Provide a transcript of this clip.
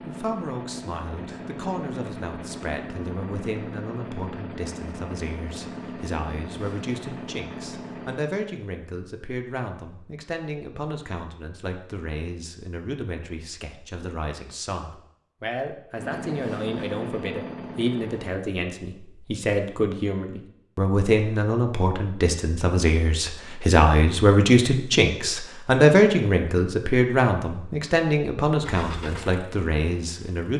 Farmer Oak smiled, the corners of his mouth spread till they were within an unimportant distance of his ears. His eyes were reduced to chinks, and diverging wrinkles appeared round them, extending upon his countenance like the rays in a rudimentary sketch of the rising sun. "Well, as that's in your line, I don't forbid it, even if it tells against me," he said good-humouredly. Were within an unimportant distance of his ears. His eyes were reduced to chinks, and diverging wrinkles appeared round them, extending upon his countenance like the rays in a